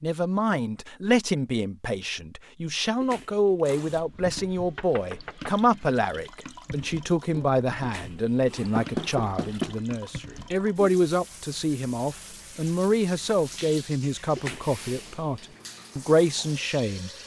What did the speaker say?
Never mind. Let him be impatient. You shall not go away without blessing your boy. Come up, Alaric." And she took him by the hand and led him like a child into the nursery. Everybody was up to see him off, and Marie herself gave him his cup of coffee at parting. Grace and shame